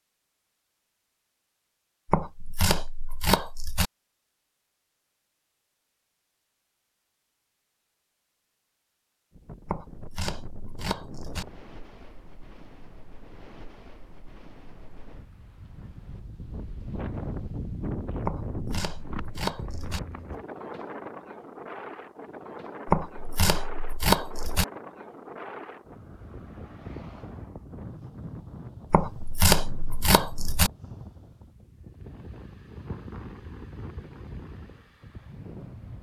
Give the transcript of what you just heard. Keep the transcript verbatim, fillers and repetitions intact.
(no speech)